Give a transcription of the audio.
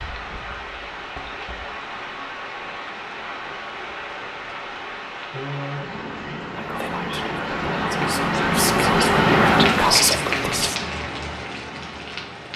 (no speech)